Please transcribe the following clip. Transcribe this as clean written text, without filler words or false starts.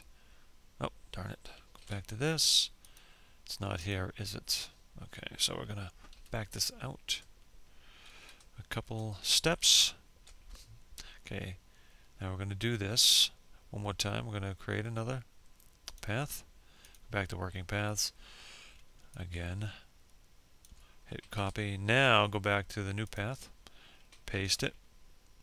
Oh, darn it. Go back to this. It's not here, is it? Okay, so we're going to back this out a couple steps. Okay, now we're going to do this one more time. We're going to create another path. Back to working paths. Again, hit copy. Now go back to the new path, paste it,